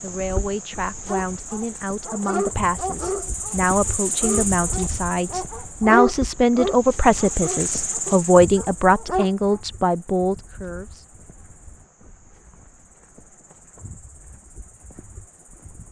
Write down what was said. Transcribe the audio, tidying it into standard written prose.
The railway track wound in and out among the passes, now approaching the mountainsides, now suspended over precipices, avoiding abrupt angles by bold curves.